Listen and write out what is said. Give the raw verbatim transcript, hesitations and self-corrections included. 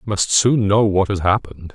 must soon know what has happened.